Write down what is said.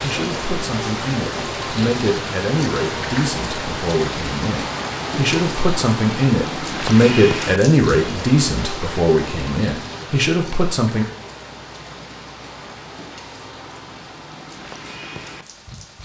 You should have put something in it to make it, at any rate, decent before we came in. He should have put something in it to make it, at any rate, decent before we came in. He should have put something